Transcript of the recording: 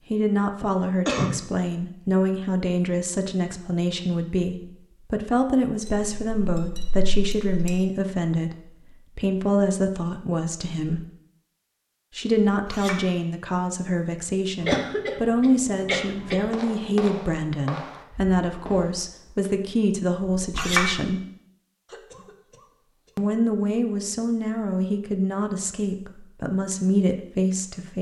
He did not follow her to explain, knowing how dangerous such an explanation would be, but felt that it was best for them both that she should remain offended, painful as the thought was to him. She did not tell Jane the cause of her vexation, but only said she verily hated Brandon, and that, of course, was the key to the whole situation. When the way was so narrow he could not escape, but must meet it face to face.